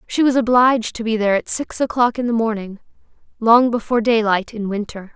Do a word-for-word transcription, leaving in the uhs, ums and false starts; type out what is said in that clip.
She was obliged to be there at six o'clock in the morning, long before daylight in winter.